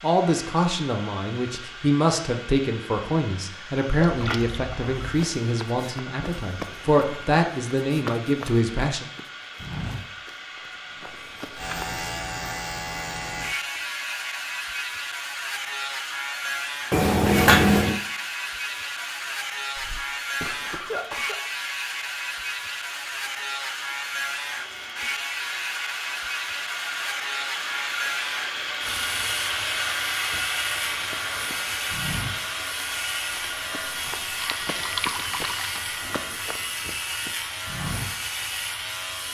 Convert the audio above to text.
All this caution of mine, which he must have taken for coyness, had apparently the effect of increasing his wanton appetite, for that is the name I give to his passion.